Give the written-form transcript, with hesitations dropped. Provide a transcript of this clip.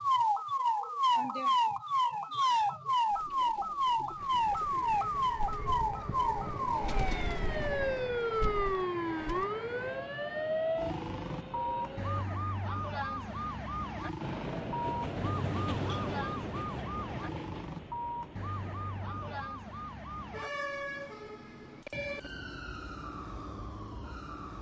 Andiamo.